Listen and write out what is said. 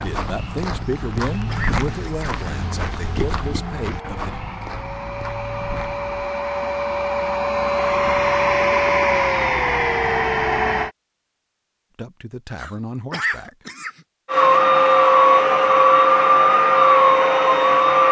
Is that thing speak again? With the wildlands at the guiltless pate of the... up to the tavern on horseback.